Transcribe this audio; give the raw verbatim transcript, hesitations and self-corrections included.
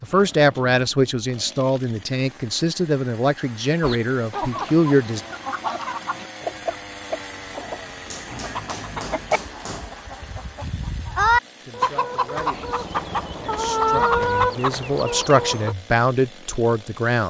The first apparatus which was installed in the tank consisted of an electric generator of peculiar design. Himself ready and struck an invisible obstruction and bounded toward the ground.